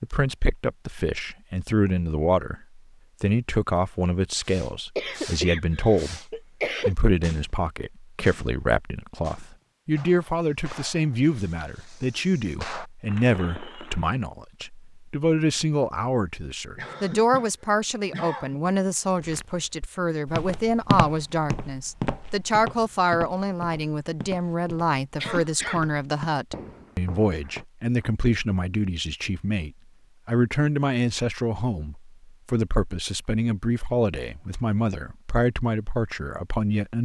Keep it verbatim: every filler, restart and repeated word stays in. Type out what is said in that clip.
The prince picked up the fish and threw it into the water. Then he took off one of its scales, as he had been told, and put it in his pocket, carefully wrapped in a cloth. Your dear father took the same view of the matter that you do, and never, to my knowledge, devoted a single hour to the search. The door was partially open. One of the soldiers pushed it further, but within all was darkness, the charcoal fire only lighting with a dim red light the furthest corner of the hut. In voyage, and the completion of my duties as chief mate, I returned to my ancestral home for the purpose of spending a brief holiday with my mother prior to my departure upon yet another